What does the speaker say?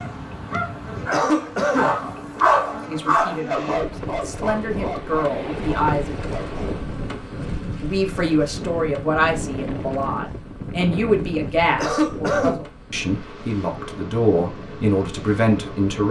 Is repeated on the slender-hipped girl with the eyes of clay. Weave for you a story of what I see in the ballade, and you would be aghast or puzzled. He locked the door in order to prevent interruption.